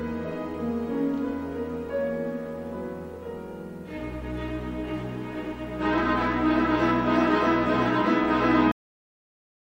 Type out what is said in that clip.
(no speech)